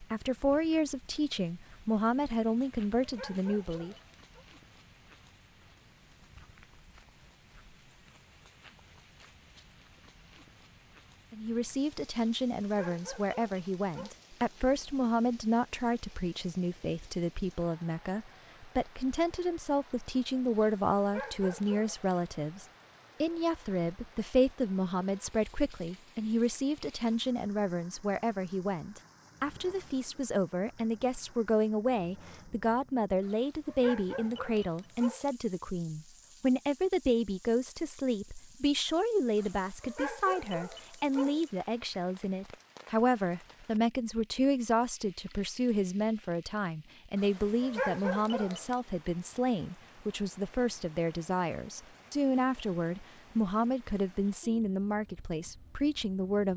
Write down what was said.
After 4 years of teaching, Muhammad had only converted to the new belief. And he received attention and reverence wherever he went. At first Muhammad did not try to preach his new faith to the people of Mecca, but contented himself with teaching the word of Allah to his nearest relatives. In Yathrib, the faith of Muhammad spread quickly, and he received attention and reverence wherever he went. After the feast was over and the guests were going away, the godmother laid the baby in the cradle and said to the queen, "Whenever the baby goes to sleep, be sure you lay the basket beside her and leave the eggshells in it." However, the Meccans were too exhausted to pursue his men for a time, and they believed that Muhammad himself had been slain, which was the first of their desires. Soon afterward, Muhammad could have been seen in the marketplace preaching the word of